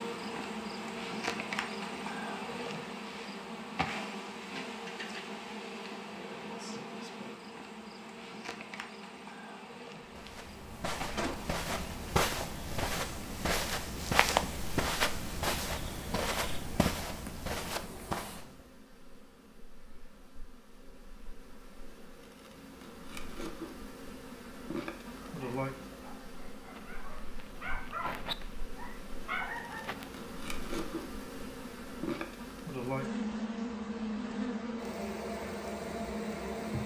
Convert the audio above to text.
What a light.